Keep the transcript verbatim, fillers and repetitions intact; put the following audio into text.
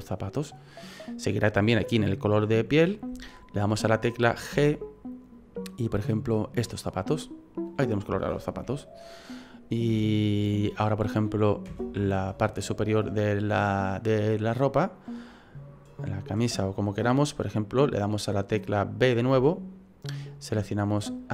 zapatos. Seguirá también aquí en el color de piel. Le damos a la tecla G y, por ejemplo, estos zapatos. Ahí tenemos color a los zapatos. Y ahora, por ejemplo, la parte superior de la, de la ropa, la camisa o como queramos, por ejemplo, le damos a la tecla B de nuevo. Seleccionamos